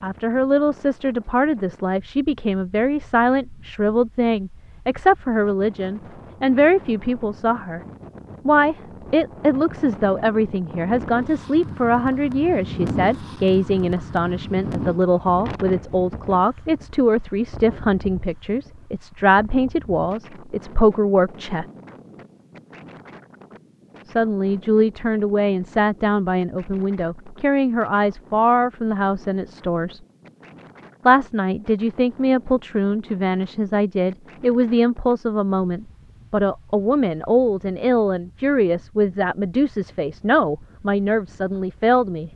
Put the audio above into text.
After her little sister departed this life, she became a very silent, shriveled thing, except for her religion, and very few people saw her. "Why, it looks as though everything here has gone to sleep for 100 years, she said, gazing in astonishment at the little hall, with its old clock, its 2 or 3 stiff hunting pictures, its drab-painted walls, its poker-work chest. Suddenly, Julie turned away and sat down by an open window, carrying her eyes far from the house and its stores. "Last night, did you think me a poltroon to vanish as I did? It was the impulse of a moment. But a woman, old and ill and furious, with that Medusa's face, no! My nerves suddenly failed me.